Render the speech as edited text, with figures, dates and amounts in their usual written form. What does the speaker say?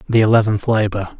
The 11th Labour.